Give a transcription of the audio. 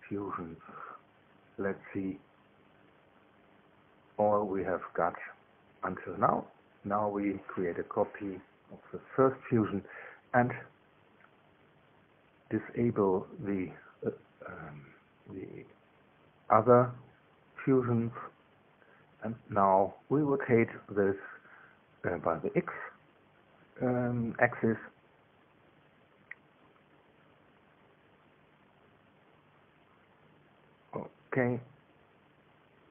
fusions. Let's see all we have got until now. Now we create a copy of the first fusion and disable the other fusions, and now we rotate this by the X axis, okay,